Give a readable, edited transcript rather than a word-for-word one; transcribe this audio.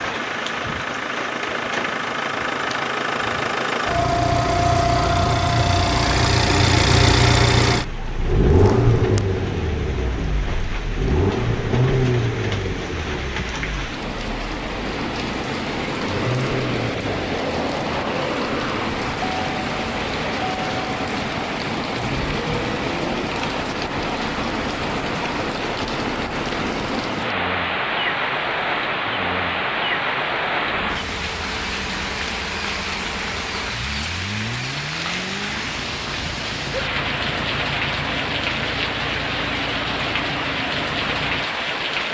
(no speech)